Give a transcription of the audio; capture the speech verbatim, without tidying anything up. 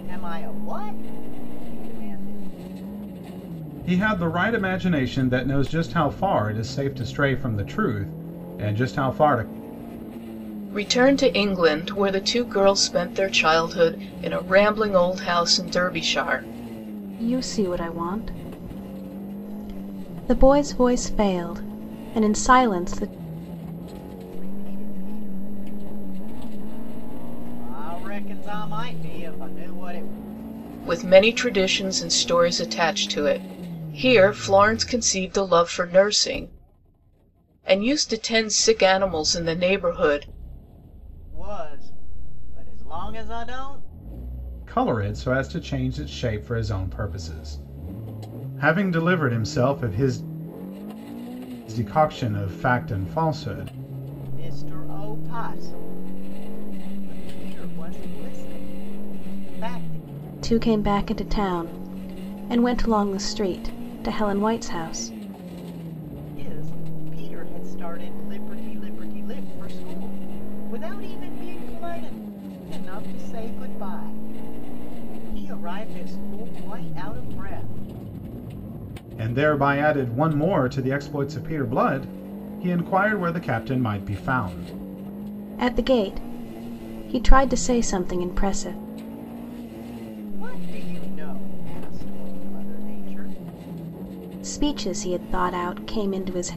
Am I a what? He had the right imagination that knows just how far it is safe to stray from the truth, and just how far to... Return to England, where the two girls spent their childhood in a rambling old house in Derbyshire. You see what I want. The boy's voice failed, and in silence the... I reckons I might be if I knew what it was. With many traditions and stories attached to it. Here Florence conceived a love for nursing, and used to tend sick animals in the neighborhood. Was, but as long as I don't... color it so as to change its shape for his own purposes. Having delivered himself of his decoction of fact and falsehood, Mister Opossum, the computer wasn't listening. Fact. Two came back into town and went along the street to Helen White's house. Is Peter had started Lipperty Lipperty Lip for school without even being polite enough to say goodbye. He arrived at school quite out of breath. And thereby added one more to the exploits of Peter Blood. He inquired where the captain might be found. At the gate. He tried to say something impressive. What do you know? Asked Old Mother Nature. Speeches he had thought out came into his head.